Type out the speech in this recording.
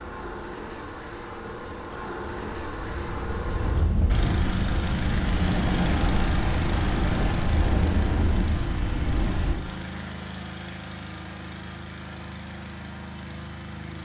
(no speech)